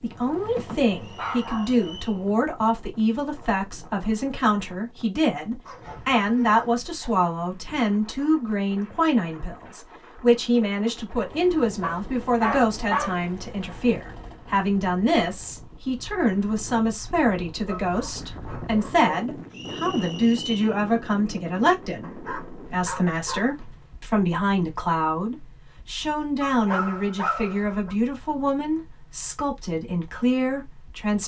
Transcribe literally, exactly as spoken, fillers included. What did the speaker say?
The only thing he could do to ward off the evil effects of his encounter, he did, and that was to swallow ten two-grain quinine pills, which he managed to put into his mouth before the ghost had time to interfere. Having done this, he turned with some asperity to the ghost and said, "How the deuce did you ever come to get elected?" asked the master. From behind a cloud shone down on the rigid figure of a beautiful woman, sculpted in clear, transparent